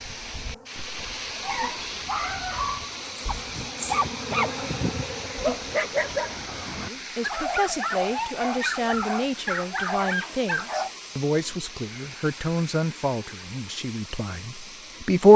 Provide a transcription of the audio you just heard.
is professedly to understand the nature of divine things. Her voice was clear, her tones unfaltering, as she replied, "Before